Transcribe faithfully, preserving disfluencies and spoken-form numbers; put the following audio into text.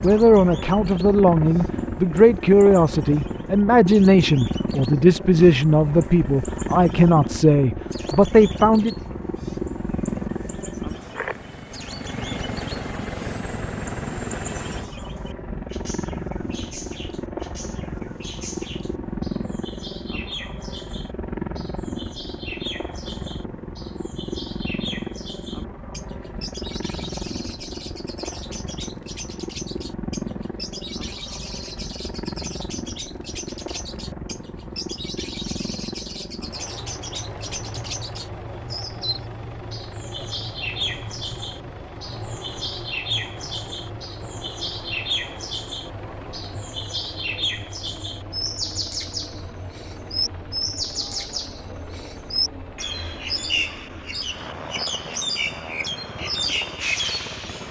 whether on account of the longing, the great curiosity, imagination, or the disposition of the people, I cannot say, but they found it